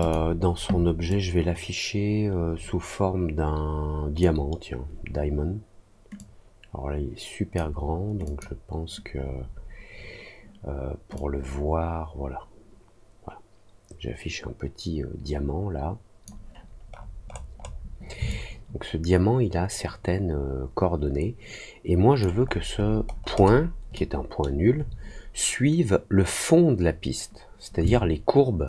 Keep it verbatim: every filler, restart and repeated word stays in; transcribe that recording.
Euh, dans son objet, je vais l'afficher euh, sous forme d'un diamant, tiens, diamond. Alors là, il est super grand, donc je pense que euh, pour le voir, voilà. voilà. J'affiche un petit euh, diamant là. Donc ce diamant, il a certaines euh, coordonnées, et moi je veux que ce point, qui est un point nul, suive le fond de la piste, c'est-à-dire les courbes